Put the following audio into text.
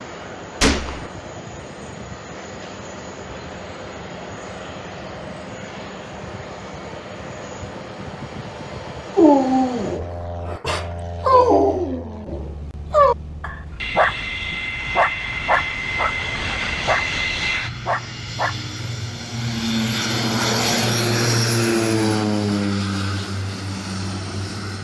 (no speech)